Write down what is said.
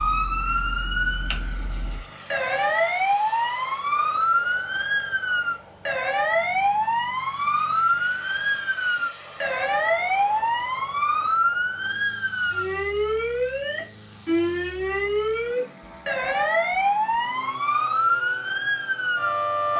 (no speech)